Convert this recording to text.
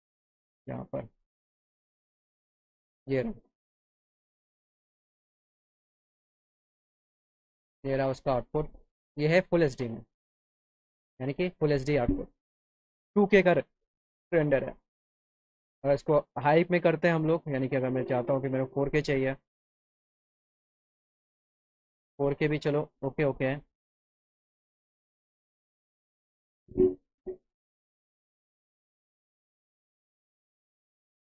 यहाँ पर ये रहा उसका आउटपुट। ये है फुल एचडी में, यानी कि फुल एचडी आउटपुट 2K का रेंडर है। अगर इसको हाई में करते हैं हम लोग, यानी कि अगर मैं चाहता हूँ कि मेरे को 4K चाहिए, 4K भी चलो ओके है।